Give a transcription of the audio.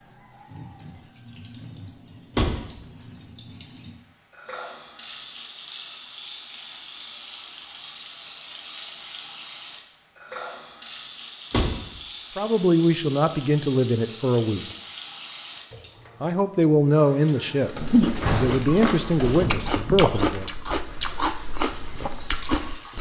Probably we shall not begin to live in it for a week. I hope they will know in the ship, as it would be interesting to witness the birth of it.